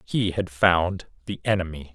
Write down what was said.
He had found the enemy.